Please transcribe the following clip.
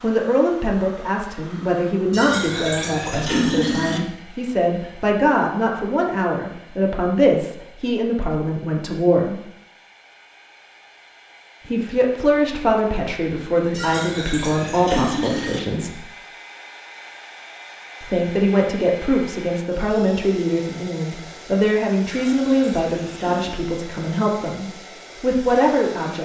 When the Earl of Pembroke asked him whether he would not give way on that question for a time, he said, by God, not for 1 hour; that upon this he and the Parliament went to war. He flourished Father Petre before the eyes of the people on all possible occasions, saying that he went to get proofs against the parliamentary leaders in England of their having treasonably invited the Scottish people to come and help them. With whatever object